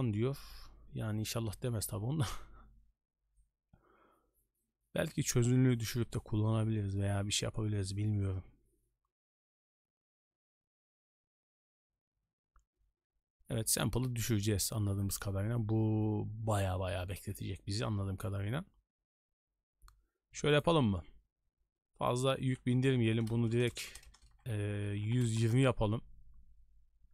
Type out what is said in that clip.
diyor. Yani inşallah demez tabi onu. Belki çözünürlüğü düşürüp de kullanabiliriz veya bir şey yapabiliriz, bilmiyorum. Evet, sample'ı düşüreceğiz anladığımız kadarıyla. Bu baya bekletecek bizi anladığım kadarıyla. Şöyle yapalım mı? Fazla yük bindirmeyelim. Bunu direkt 120 yapalım.